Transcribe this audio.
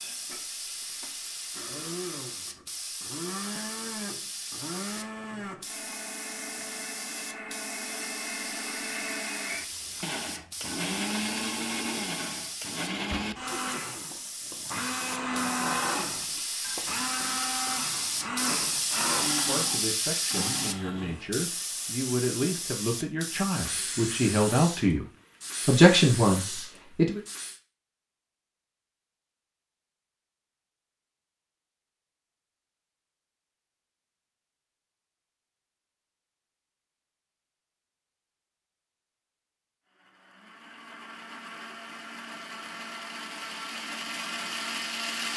The affection in your nature, you would at least have looked at your child, which she held out to you. Objection 1.